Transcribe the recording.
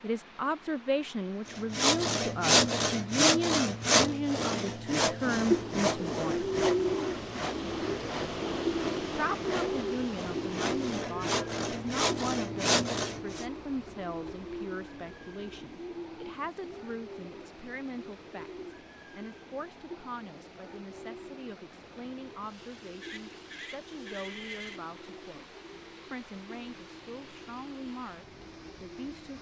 It is observation which reveals to us the union and fusion of the two terms into one. The problem of the union of the mind and body is not one of those which present themselves in pure speculation. It has its roots in experimental facts, and is forced upon us by the necessity of explaining observations such as those we are about to quote. Prince and Rain has so strongly marked that these two